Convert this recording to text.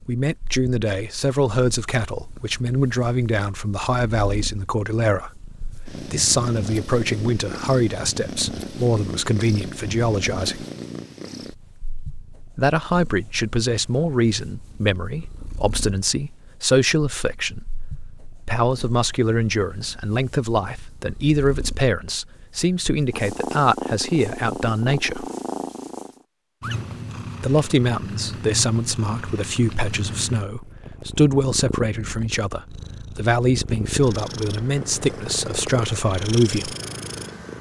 We met during the day several herds of cattle which men were driving down from the higher valleys in the Cordillera. This sign of the approaching winter hurried our steps, more than was convenient for geologizing. That a hybrid should possess more reason, memory, obstinacy, social affection, powers of muscular endurance and length of life than either of its parents seems to indicate that art has here outdone nature. The lofty mountains, their summits marked with a few patches of snow, stood well separated from each other, the valleys being filled up with an immense thickness of stratified alluvium.